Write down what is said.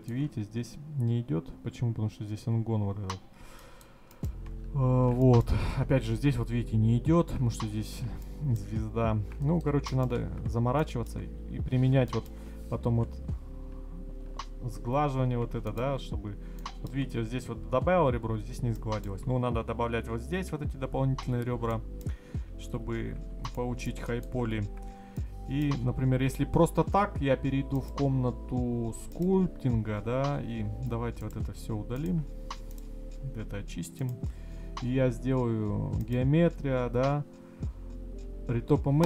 Видите, здесь не идет. Почему? Потому что здесь ангон вот этот. Вот. Опять же, здесь вот видите, не идет, потому что здесь звезда. Ну, короче, надо заморачиваться и применять вот потом вот сглаживание вот это, да, чтобы... Вот видите, вот здесь вот добавил ребро, здесь не сгладилось. Ну, надо добавлять вот здесь вот эти дополнительные ребра, чтобы получить хай-поли. И, например, если просто так, я перейду в комнату скульптинга, да, и давайте вот это все удалим, это очистим. И я сделаю геометрия, да, ретопа